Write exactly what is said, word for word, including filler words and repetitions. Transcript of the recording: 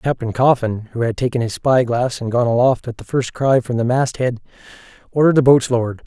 Captain Coffin, who had taken his spyglass and gone aloft at the first cry from the masthead, ordered the boats lowered.